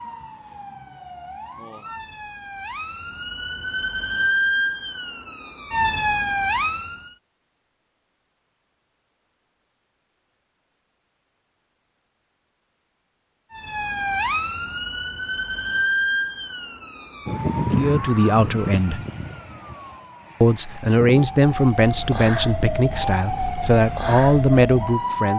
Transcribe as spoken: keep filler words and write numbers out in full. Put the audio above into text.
Clear to the outer end. Boards and arrange them from bench to bench in picnic style so that all the Meadowbrook friends